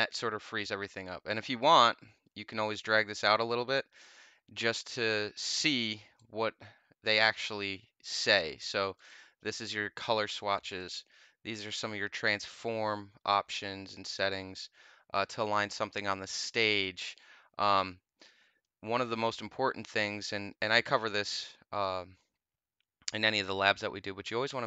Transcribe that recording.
that sort of frees everything up. And if you want, you can always drag this out a little bit just to see what they actually say. So this is your color swatches. These are some of your transform options and settings to align something on the stage. One of the most important things, and I cover this in any of the labs that we do, but you always want to